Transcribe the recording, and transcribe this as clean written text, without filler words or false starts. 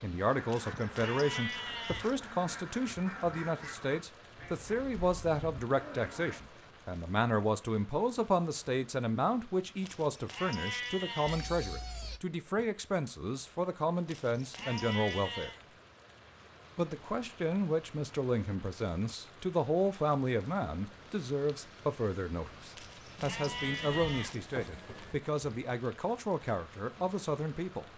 In the Articles of Confederation, the first Constitution of the United States, the theory was that of direct taxation, and the manner was to impose upon the states an amount which each was to furnish to the common treasury, to defray expenses for the common defense and general welfare. But the question which Mr. Lincoln presents to the whole family of man deserves a further notice, as has been erroneously stated, because of the agricultural character of the Southern people.